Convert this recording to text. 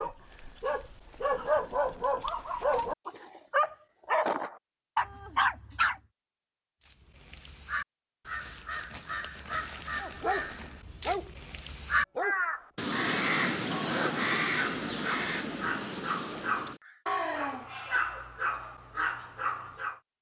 (no speech)